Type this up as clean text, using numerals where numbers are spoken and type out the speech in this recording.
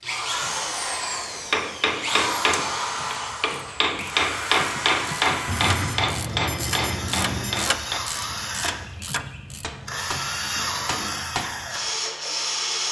(no speech)